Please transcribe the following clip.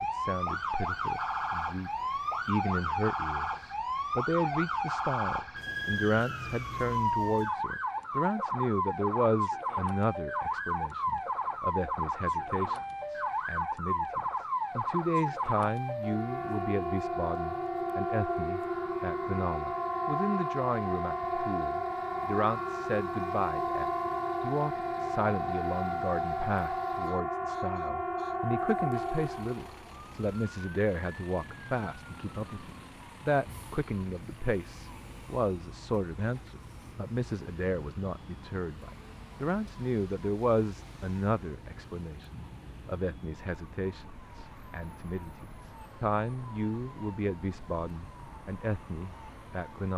sounded pitiful and weak, even in her ears. But they had reached the stile, and Durrance had turned towards her. Durrance knew that there was another explanation of Ethne's hesitations and timidities. In 2 days' time, you will be at Wiesbaden, and Ethne at Quinala. Within the drawing room at the pool, Durrance said goodbye to Ethne. He walked silently along the garden path towards the stile, and he quickened his pace a little, so that Mrs. Adair had to walk fast to keep up with him. That quickening of the pace was a sort of answer, but Mrs. Adair was not deterred by it. Durrance knew that there was another explanation of Ethne's hesitations and timidities. Time, you will be at Wiesbaden, and Ethne at Quinala.